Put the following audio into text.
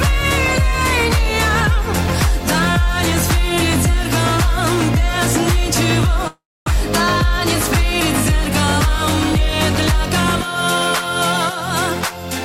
(no speech)